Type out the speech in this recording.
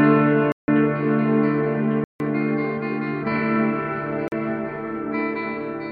(no speech)